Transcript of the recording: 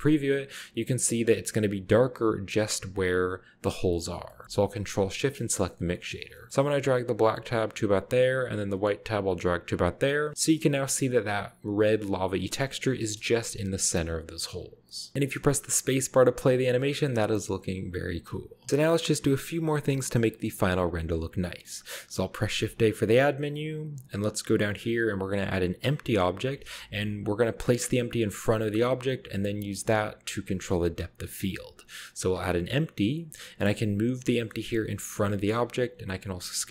preview it, you can see that it's going to be darker just where the holes are. So I'll Control Shift and select the Mix Shader. So I'm going to drag the black tab to about there, and then the white tab I'll drag to about there. So you can now see that that red lava-y texture is just in the center of those holes. And if you press the space bar to play the animation, that is looking very cool. So now let's just do a few more things to make the final render look nice. So I'll press Shift A for the add menu, and let's go down here and we're going to add an empty object, and we're going to place the empty in front of the object and then use that to control the depth of field. So we'll add an empty, and I can move the empty here in front of the object, and I can also scale